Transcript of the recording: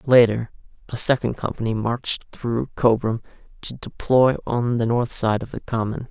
Later, a second company marched through Cobram to deploy on the north side of the common.